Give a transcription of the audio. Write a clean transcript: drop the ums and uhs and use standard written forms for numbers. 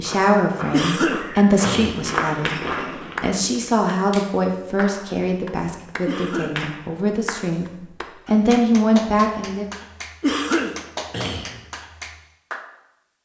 shower frame, and the street was crowded. As she saw how the boy first carried the basket with the dinner over the stream, and then he went back and lifted